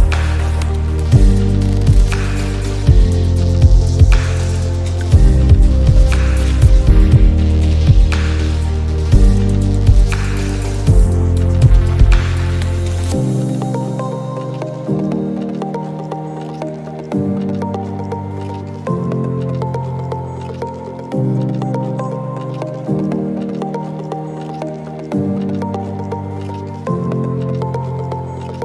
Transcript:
(no speech)